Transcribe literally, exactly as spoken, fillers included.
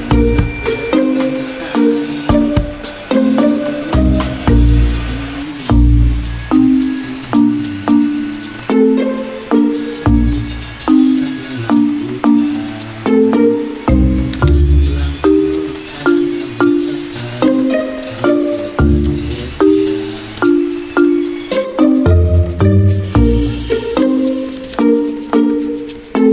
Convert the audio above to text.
(no speech)